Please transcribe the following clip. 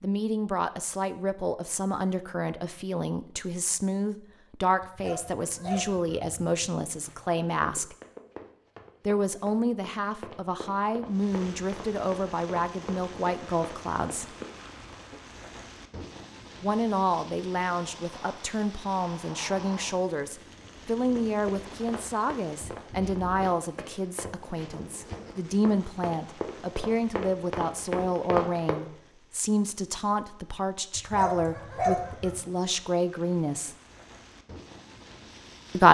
The meeting brought a slight ripple of some undercurrent of feeling to his smooth, dark face that was usually as motionless as a clay mask. There was only the half of a high moon drifted over by ragged milk-white gulf clouds. One and all, they lounged with upturned palms and shrugging shoulders, filling the air with quien-sagas and denials of the kid's acquaintance. The demon plant, appearing to live without soil or rain, seems to taunt the parched traveler with its lush gray greenness.